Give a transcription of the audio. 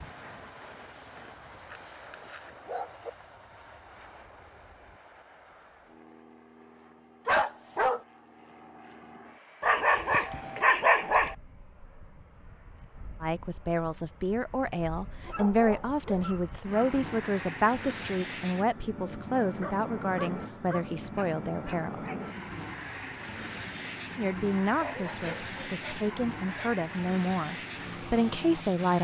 With barrels of beer or ale, and very often he would throw these liquors about the streets and wet people's clothes without regarding whether he spoiled their apparel. Being not so swift was taken and heard of no more, but in case they light